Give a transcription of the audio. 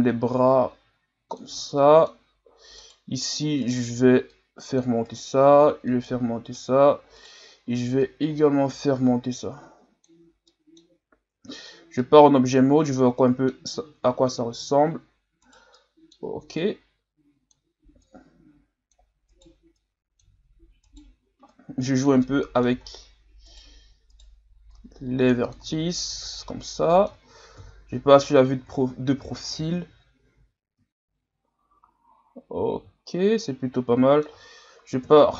les bras comme ça. Ici, je vais faire monter ça, je vais faire monter ça, et je vais également faire monter ça. Je pars en objet mode, je vois un peu à quoi ça ressemble. Ok. Je joue un peu avec les vertices, comme ça. Je passe sur la vue de profil. Ok, c'est plutôt pas mal. Je pars